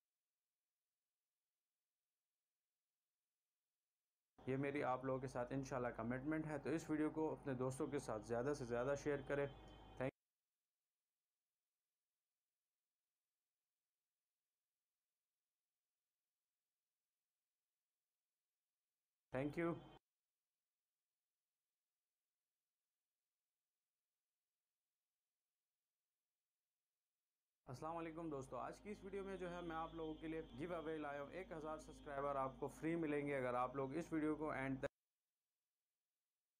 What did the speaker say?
ये मेरी आप लोगों के साथ इंशाल्लाह कमिटमेंट है। तो इस वीडियो को अपने दोस्तों के साथ ज़्यादा से ज़्यादा शेयर करें। Thank you. अस्सलाम वालेकुम दोस्तों, आज की इस वीडियो में जो है मैं आप लोगों के लिए गिव अवे लाया हूँ। 1000 सब्सक्राइबर आपको फ्री मिलेंगे अगर आप लोग इस वीडियो को एंड